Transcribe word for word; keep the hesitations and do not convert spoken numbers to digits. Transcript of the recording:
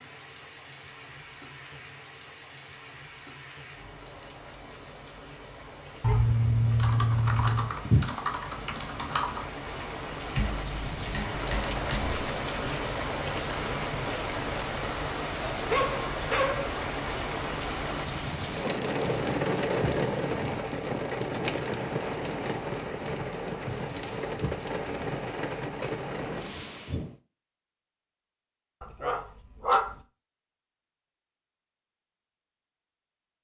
Right.